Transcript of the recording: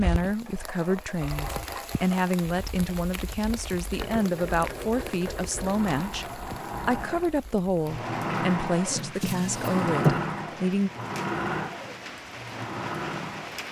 manner with covered trains, and having let into one of the canisters the end of about 4 feet of slow match, I covered up the hole and placed the cask over it, leaving